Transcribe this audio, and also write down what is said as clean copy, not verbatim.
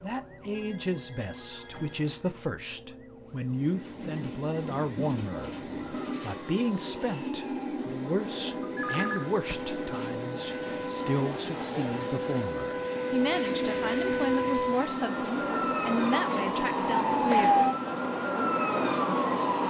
That age is best which is the first, when youth and blood are warmer, but being spent, the worse and worst times still succeed the former. He managed to find employment with Morse Hudson, and in that way tracked down 3 of them.